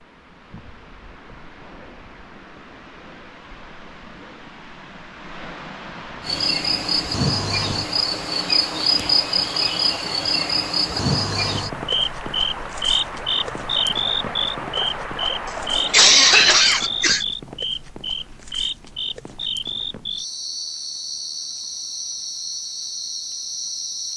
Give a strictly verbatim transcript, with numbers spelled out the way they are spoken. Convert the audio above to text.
(no speech)